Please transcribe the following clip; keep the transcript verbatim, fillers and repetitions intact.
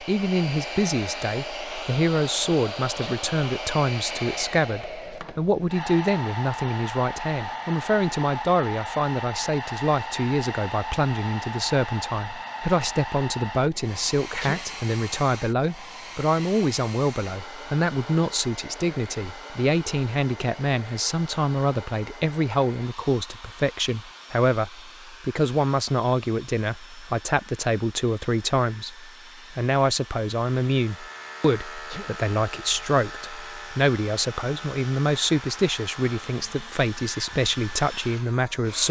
Even in his busiest day, the hero's sword must have returned at times to its scabbard, and what would he do then with nothing in his right hand? On referring to my diary, I find that I saved his life two years ago by plunging into the Serpentine. Could I step onto the boat in a silk hat and then retire below? But I am always unwell below, and that would not suit its dignity. The eighteen handicapped man has some time or other played every hole in the course to perfection. However, because one must not argue at dinner, I tapped the table two or three times, and now I suppose I am immune. Would that they like it stroked. Nobody, I suppose, not even the most superstitious, really thinks that fate is especially touchy in the matter of